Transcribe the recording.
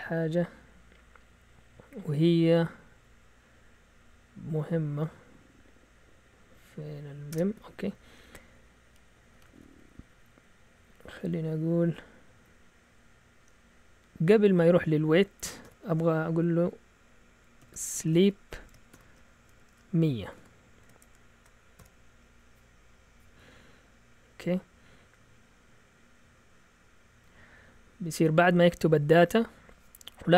حاجة وهي مهمة. فين الفيم؟ اوكي، خلينا اقول قبل ما يروح للويت ابغى اقول له سليب 100. اوكي، بيصير بعد ما يكتب الداتا